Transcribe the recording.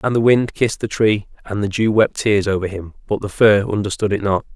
And the wind kissed the tree, and the dew wept tears over him, but the fir understood it not.